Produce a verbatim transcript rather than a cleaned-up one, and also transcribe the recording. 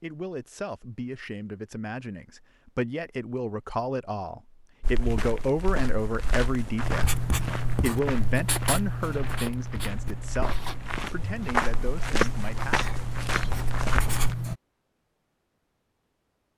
It will itself be ashamed of its imaginings, but yet it will recall it all. It will go over and over every detail. It will invent unheard of things against itself, pretending that those things might happen.